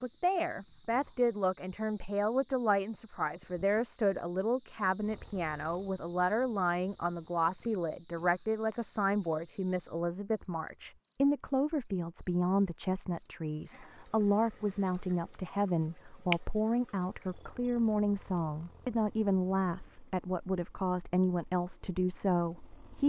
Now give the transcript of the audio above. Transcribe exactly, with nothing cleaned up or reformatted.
But there, Beth did look and turned pale with delight and surprise, for there stood a little cabinet piano with a letter lying on the glossy lid, directed like a signboard to Miss Elizabeth March. In the clover fields beyond the chestnut trees, a lark was mounting up to heaven while pouring out her clear morning song. He did not even laugh at what would have caused anyone else to do so. He